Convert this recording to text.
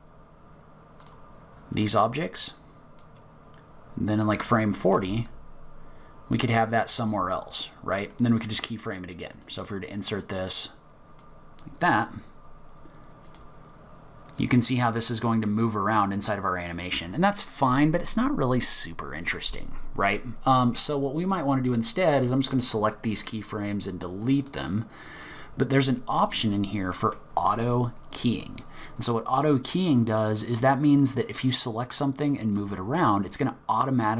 these objects. And then in like frame 40, we could have that somewhere else, right? And then we could just keyframe it again. So if we were to insert this like that, you can see how this is going to move around inside of our animation. And that's fine, but it's not really super interesting, right? So what we might want to do instead is I'm just going to select these keyframes and delete them. But there's an option in here for auto keying. And so what auto keying does is that means that if you select something and move it around, it's going to automatically